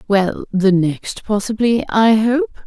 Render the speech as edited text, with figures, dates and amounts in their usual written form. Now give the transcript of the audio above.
Well, the next possibly, I hope.